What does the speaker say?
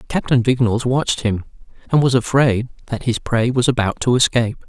Captain Vignals watched him, and was afraid that his prey was about to escape.